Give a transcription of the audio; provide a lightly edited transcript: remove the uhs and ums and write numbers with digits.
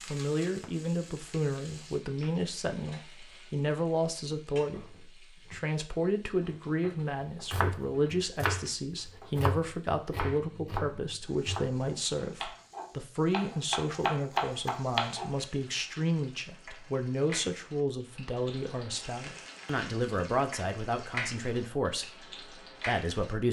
Familiar even to buffoonery with the meanest sentinel, he never lost his authority. Transported to a degree of madness with religious ecstasies, he never forgot the political purpose to which they might serve. The free and social intercourse of minds must be extremely checked, where no such rules of fidelity are established. You cannot deliver a broadside without concentrated force. That is what produces